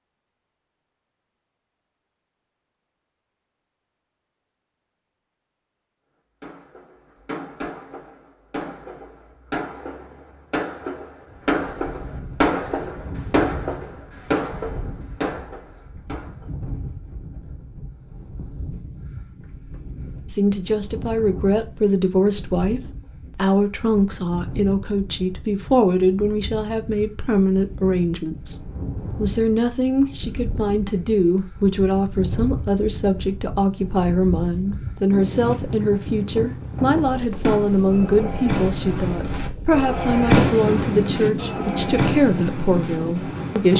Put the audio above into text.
Anything to justify regret for the divorced wife? Our trunks are in Okochi to be forwarded when we shall have made permanent arrangements. Was there nothing she could find to do which would offer some other subject to occupy her mind than herself and her future? My lot had fallen among good people, she thought. Perhaps I might have belonged to the church which took care of that poor girl.